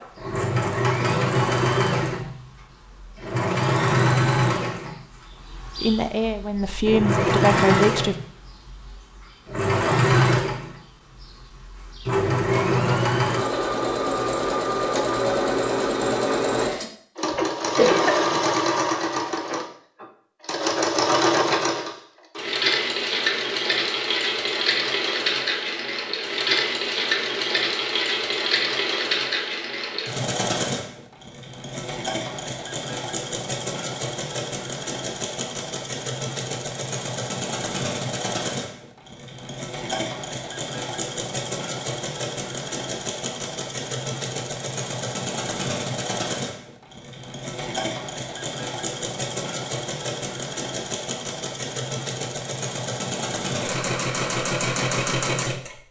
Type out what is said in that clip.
In the air when the fumes of tobacco reached her.